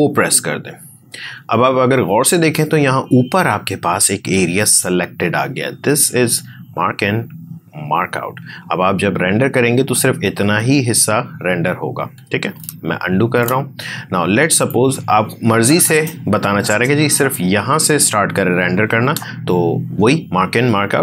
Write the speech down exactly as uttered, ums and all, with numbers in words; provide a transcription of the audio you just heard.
ओ press कर दें। अब आप अगर गौर से देखें तो यहाँ ऊपर आपके पास एक एरिया सेलेक्टेड आ गया, this is mark and mark out. अब आप जब रेंडर करेंगे तो सिर्फ इतना ही हिस्सा रेंडर होगा, ठीक है। मैं अंडू कर रहा हूँ। नाउ लेट सपोज आप मर्जी से बताना चाह रहे हैं कि जी सिर्फ यहाँ से स्टार्ट करें रेंडर करना, तो वही मार्क एंड मार्क आउट